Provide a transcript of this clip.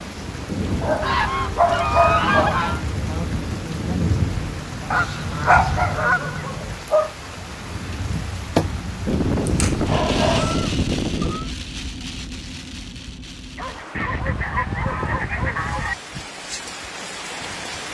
(no speech)